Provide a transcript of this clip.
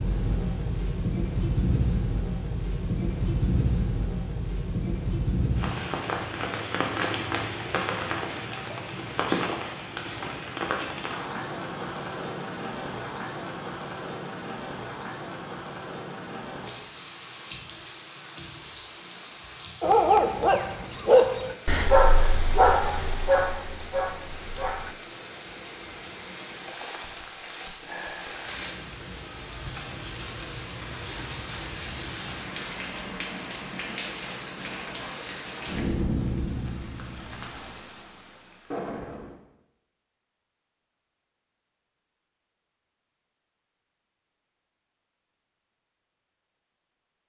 (no speech)